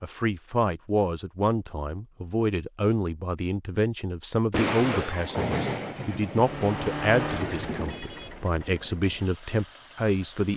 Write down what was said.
A free fight was, at one time, avoided only by the intervention of some of the older passengers who did not want to add to the discomfort by an exhibition of temper. Pays for the